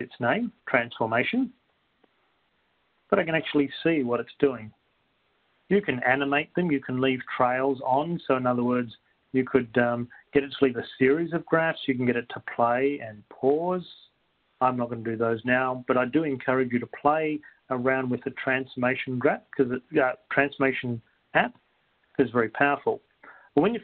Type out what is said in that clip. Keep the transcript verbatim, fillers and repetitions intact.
its name, transformation, but I can actually see what it's doing. You can animate them, you can leave trails on, so in other words, you could um, get it to leave a series of graphs, you can get it to play and pause. I'm not going to do those now, but I do encourage you to play around with the transformation graph, because the uh, transformation app is very powerful. But when you